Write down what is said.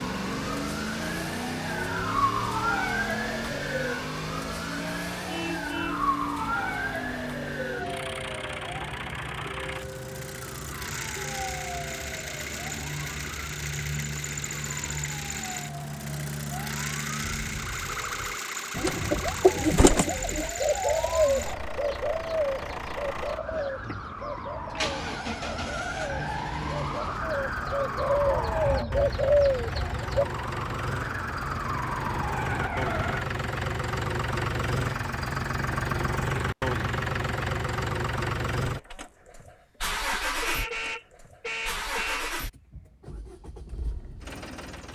(no speech)